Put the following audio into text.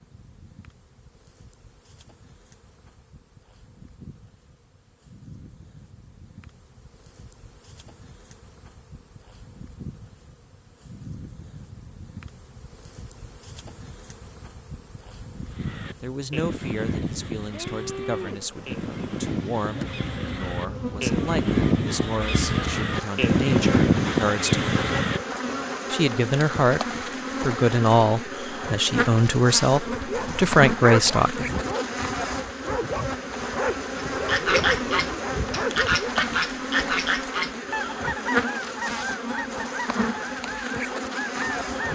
There was no fear that his feelings towards the governess would become too warm, nor was it likely that Miss Morris should encounter danger in regards to him. She had given her heart, for good and all, as she owned to herself, to Frank Greystock.